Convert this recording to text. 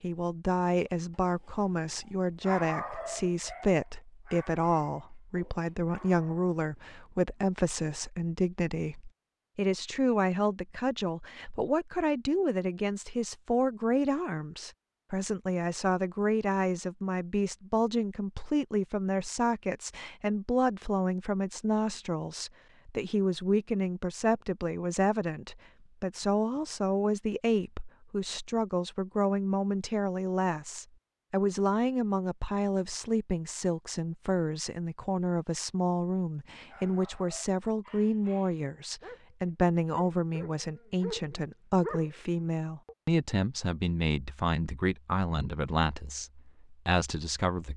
He will die as Bar-Comas, your Jeddak, sees fit, if at all, replied the young ruler, with emphasis and dignity. It is true I held the cudgel, but what could I do with it against his 4 great arms? Presently I saw the great eyes of my beast bulging completely from their sockets, and blood flowing from its nostrils. That he was weakening perceptibly was evident, but so also was the ape, whose struggles were growing momentarily less. I was lying among a pile of sleeping silks and furs in the corner of a small room, in which were several green warriors, and bending over me was an ancient and ugly female. Many attempts have been made to find the great island of Atlantis. As to discover the